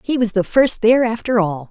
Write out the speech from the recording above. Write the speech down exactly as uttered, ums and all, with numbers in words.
He was the first there after all.